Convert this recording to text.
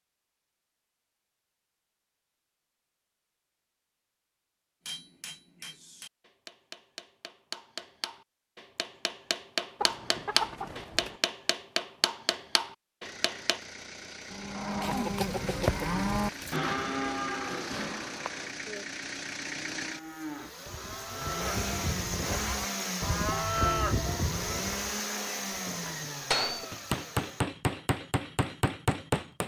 (no speech)